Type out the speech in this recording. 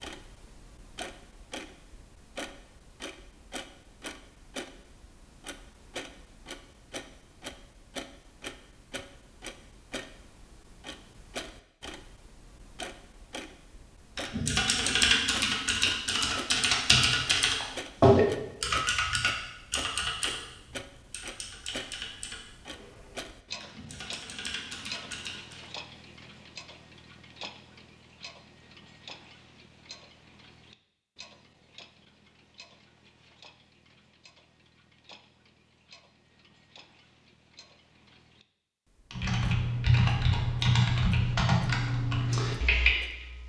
(no speech)